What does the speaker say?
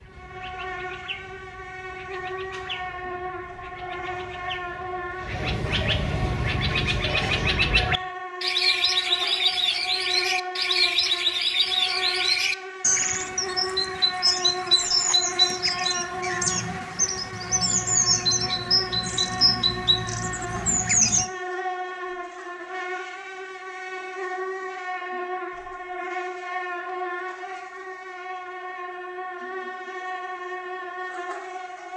(no speech)